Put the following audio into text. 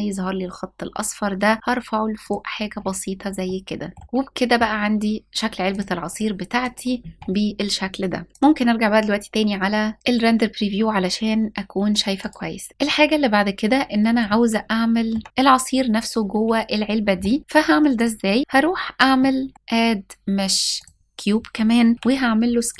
يظهر لي الخط الاصفر ده هرفعه لفوق حاجه بسيطه زي كده، وبكده بقى عندي شكل علبه العصير بتاعتي بالشكل ده. ممكن ارجع بقى دلوقتي تاني على الريندر بريفيو علشان اكون شايفه كويس. الحاجه اللي بعد كده ان انا عاوزه اعمل العصير نفسه جوه العلبه دي، فهعمل ده ازاي؟ هروح اعمل اد مش كيوب كمان وهعمل له